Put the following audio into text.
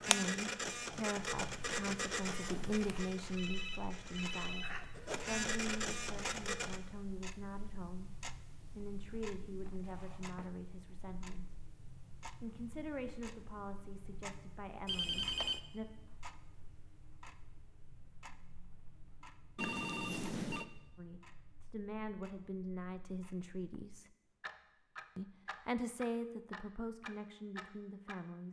Terrified consequence of the indignation leaf flashed in his eyes. Benjamin was certain that Montoni was not at home, and entreated he would endeavor to moderate his resentment. In consideration of the policy suggested by Emily, to demand what had been denied to his entreaties, and to say that the proposed connection between the families